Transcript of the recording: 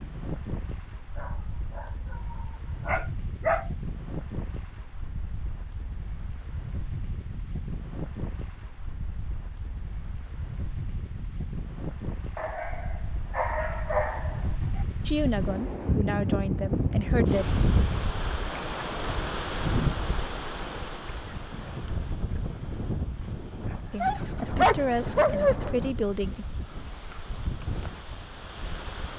Chiunagon, who now joined them, and heard them. A picturesque and pretty building